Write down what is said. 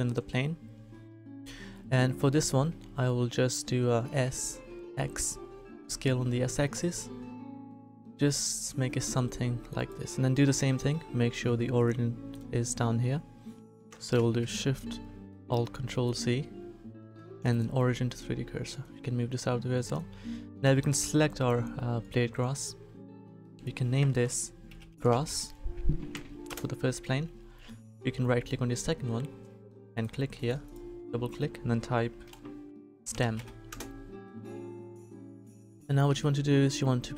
another plane. And for this one, I will just do a SX scale on the S-axis. Just make it something like this, and then do the same thing. Make sure the origin is down here. So we'll do Shift Alt Control C, and then origin to 3D cursor. You can move this out of the way as well. Now we can select our blade grass. We can name this grass for the first plane. You can right click on the second one and click here, double click, and then type stem. And now what you want to do is you want to